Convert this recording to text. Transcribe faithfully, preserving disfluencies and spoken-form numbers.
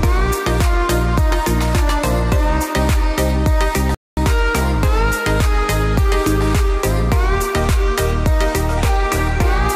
(no speech)